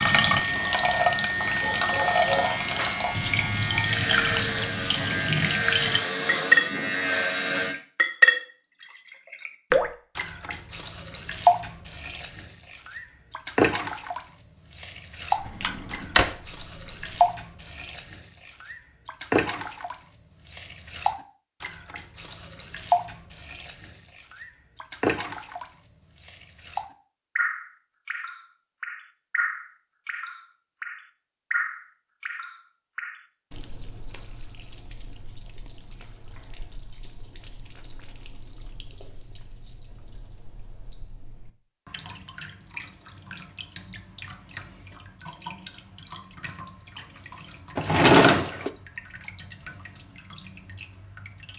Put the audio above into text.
(no speech)